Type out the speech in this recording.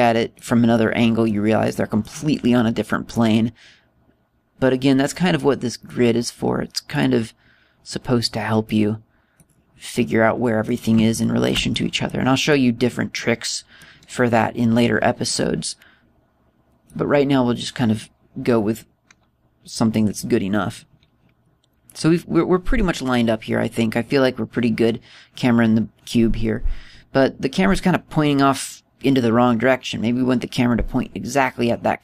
at it from another angle, you realize they're completely on a different plane. But again, that's kind of what this grid is for. It's kind of supposed to help you figure out where everything is in relation to each other. And I'll show you different tricks for that in later episodes. But right now we'll just kind of go with something that's good enough. So we're pretty much lined up here, I think. I feel like we're pretty good, camera in the cube here. But the camera's kind of pointing off into the wrong direction. Maybe we want the camera to point exactly at that